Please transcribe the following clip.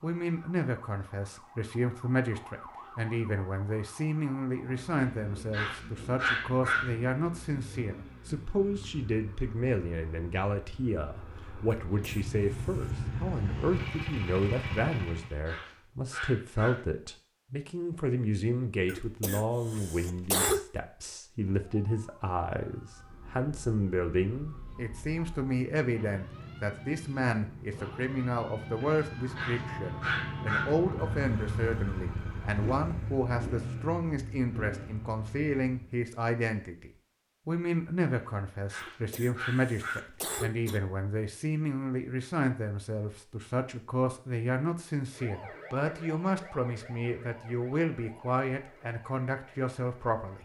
Women never confess, resumed the magistrate, and even when they seemingly resign themselves to such a cause, they are not sincere. Suppose she did Pygmalion and Galatea. What would she say first? How on earth did he know that Van was there? Must have felt it. Making for the museum gate with long, windy steps, he lifted his eyes. Handsome building. It seems to me evident that this man is a criminal of the worst description, an old offender certainly, and one who has the strongest interest in concealing his identity. Women never confess, resumed the magistrate, and even when they seemingly resign themselves to such a cause, they are not sincere. But you must promise me that you will be quiet and conduct yourself properly.